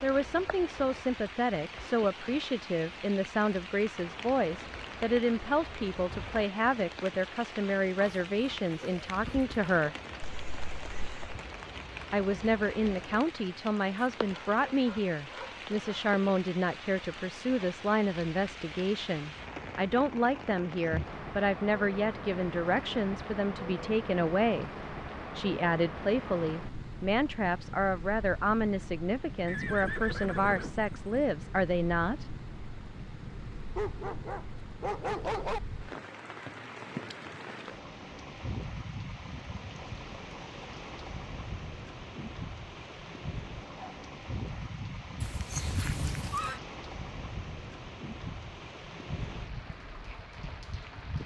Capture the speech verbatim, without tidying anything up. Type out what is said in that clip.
There was something so sympathetic, so appreciative in the sound of Grace's voice that it impelled people to play havoc with their customary reservations in talking to her. "I was never in the county till my husband brought me here." Missus Charmon did not care to pursue this line of investigation. "I don't like them here, but I've never yet given directions for them to be taken away," she added playfully. "Man-traps are of rather ominous significance where a person of our sex lives, are they not?"